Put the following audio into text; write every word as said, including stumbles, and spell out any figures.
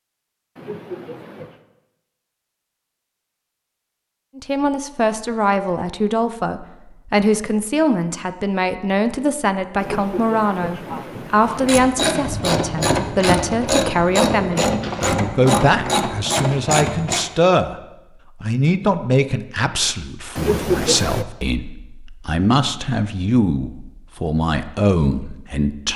him on his first arrival at Udolpho, and whose concealment had been made known to the Senate by Count Morano, after the unsuccessful attempt, the letter to carry off Emily. I'll go back as soon as I can stir. I need not make an absolute fool of myself in. I must have you for my own entire